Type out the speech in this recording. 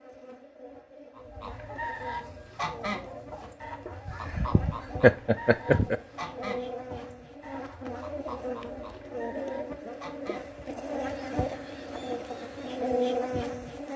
(no speech)